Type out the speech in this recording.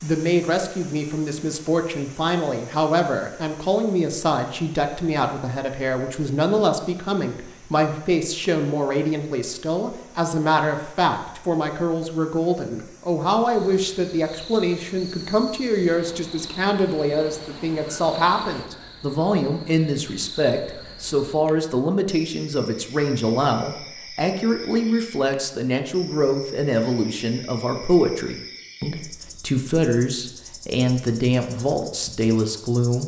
The maid rescued me from this misfortune finally. However, on calling me aside, she decked me out with a head of hair which was nonetheless becoming. My face shone more radiantly still, as a matter of fact, for my curls were golden. Oh, how I wish that the explanation could come to your ears just as candidly as the thing itself happened. The volume, in this respect, so far as the limitations of its range allow, accurately reflects the natural growth and evolution of our poetry. To fetters and the damp vault's dayless gloom,